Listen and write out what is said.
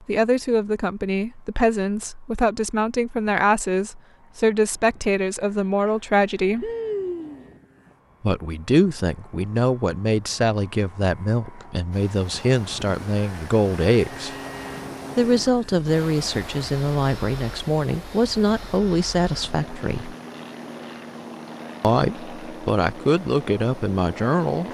The other two of the company, the peasants, without dismounting from their asses, served as spectators of the mortal tragedy. But we do think we know what made Sally give that milk and made those hens start laying the gold eggs. The result of their researches in the library next morning was not wholly satisfactory. But I could look it up in my journal.